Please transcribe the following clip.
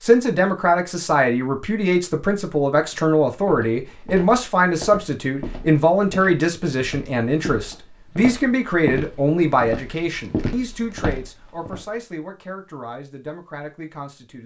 Since a democratic society repudiates the principle of external authority, it must find a substitute in voluntary disposition and interest. These can be created only by education. These two traits are precisely what characterize the democratically constituted